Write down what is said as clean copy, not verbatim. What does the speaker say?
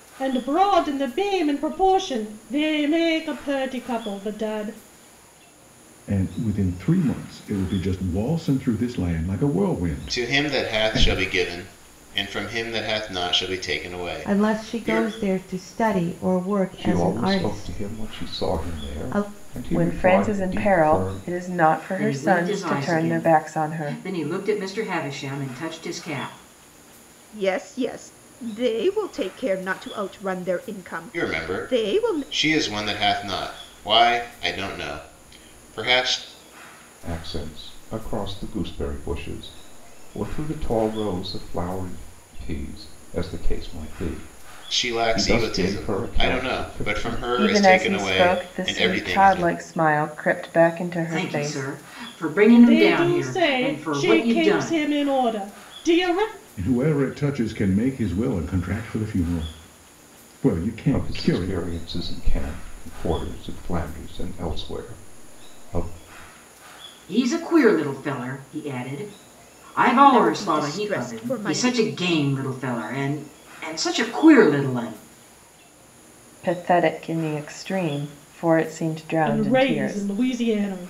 and broad in the beam and proportion. They make a pretty couple, Bedad. And within 3 months it will be just waltzing through this land like a whirlwind. To him that hath shall be given, and from him that hath not shall be taken away. Unless she goes there to study or work as an artist. She always spoke to him when she saw him there. When France is in peril, it is not for her sons to turn their backs on her. Then he looked at Mr. Havisham and touched his cap. Yes, yes. They will take care not to outrun their income. You remember. They will. She is one that hath not. Why, I don't know. Perhaps. Accents across the gooseberry bushes, or through the tall rows of flowering peas, as the case might be. She lacks egotism. I don't know, but from her is taken away, and everything. Even as he spoke, the childlike smile crept back into her face. Thank you, sir, for bringing him down here, and for what you've done. She keeps him in order. Do you remember? And whoever it touches can make his will and contract for the funeral. Well, you can't cure experiences in camp, in quarters, in Flanders, and elsewhere. He's a queer little feller, he added. I've always thought a heap of him. He's such a game little feller, and such a queer little one. Pathetic in the extreme, for it seemed drowned in tears. In Louisiana.